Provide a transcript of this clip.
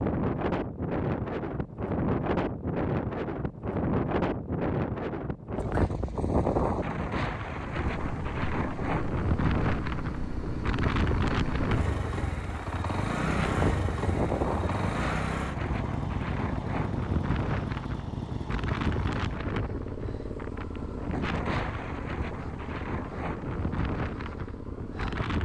(no speech)